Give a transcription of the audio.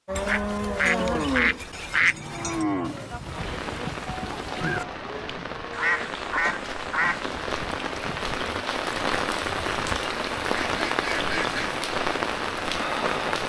(no speech)